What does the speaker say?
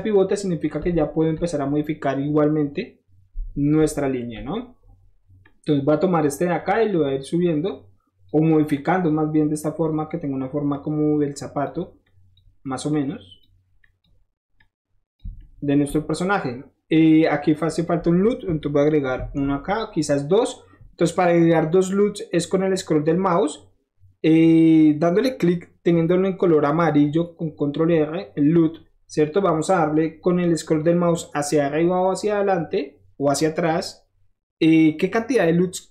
pivote significa que ya puedo empezar a modificar igualmente nuestra línea, ¿no? Entonces voy a tomar este de acá y lo voy a ir subiendo o modificando más bien de esta forma, que tenga una forma como del zapato, más o menos, de nuestro personaje. Aquí hace falta un LUT, entonces voy a agregar uno acá, quizás dos. Entonces para agregar dos LUTs es con el scroll del mouse, dándole clic, teniéndolo en color amarillo con control R, el LUT, ¿cierto? Vamos a darle con el scroll del mouse hacia arriba o hacia adelante o hacia atrás. ¿Qué cantidad de LUTs